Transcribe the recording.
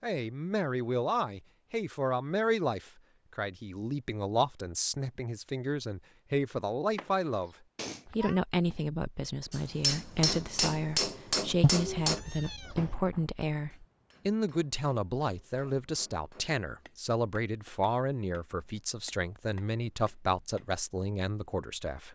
"Hey, marry will I! Hey for a merry life!" cried he, leaping aloft and snapping his fingers, "and hey for the life I love!" "You don't know anything about business, my dear," answered the sire, shaking his head with an important air. In the good town of Blyth there lived a stout tanner, celebrated far and near for feats of strength and many tough bouts at wrestling and the quarterstaff.